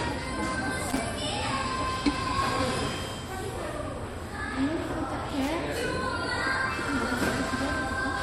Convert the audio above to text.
(no speech)